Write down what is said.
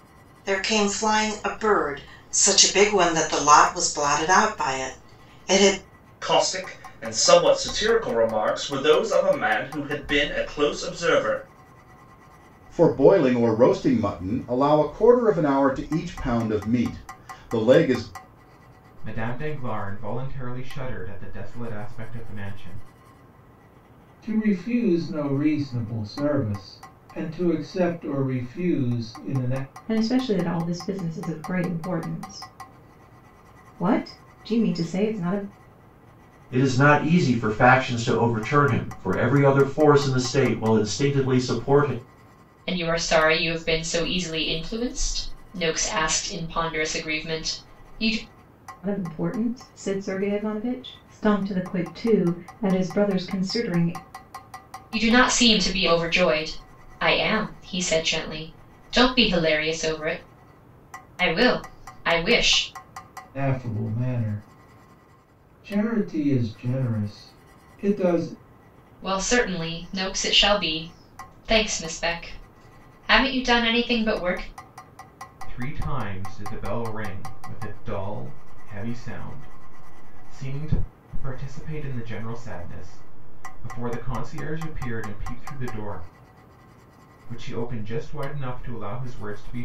There came flying a bird, such a big one that the lot was blotted out by it. It had caustic and somewhat satirical remarks were those of a man who had been a close observer. For boiling or roasting mutton, allow 1/4 of an hour to each pound of meat. The leg is... Madame Danglars involuntarily shuddered at the desolate aspect of the mansion. To refuse no reasonable service, and to accept or refuse in an... And especially that all this business is of great importance. What? Do you mean to say it's not a... It is not easy for factions to overturn him, for every other force in the state will instinctively support him. And you are sorry you have been so easily influenced? Noakes asked in ponderous aggrievement. Not of importance, said Sergei Ivanovich, stung to the quick too, at his brother's considering... You do not seem to be overjoyed. I am, he said gently. Don't be hilarious over it. I will. I wish. Affable manner. Charity is generous. It does... Well, certainly, Noakes it shall be. Thanks, Miss Beck. Haven't you done anything but work? 3 times did the bell ring with a dull, heavy sound, seeming to participate in the general sadness, before the concierge appeared and peeped through the door, which he opened just wide enough to allow his words to be